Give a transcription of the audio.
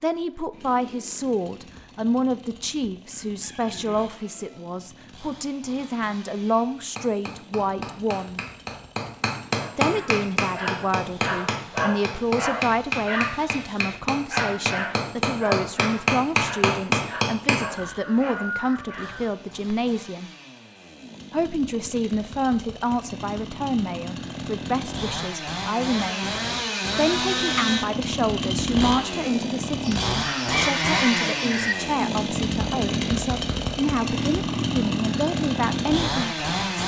Then he put by his sword, and one of the chiefs, whose special office it was, put into his hand a long, straight, white wand. Then the Dean had added a word or two, and the applause had died away in a pleasant hum of conversation that arose from the throng of students and visitors that more than comfortably filled the gymnasium. Hoping to receive an affirmative answer by return mail, with best wishes, I remained. Then taking Anne by the shoulders, she marched her into the sitting room, shoved her into the easy chair opposite her own, and said, "Now begin at the beginning and don't leave out anything else."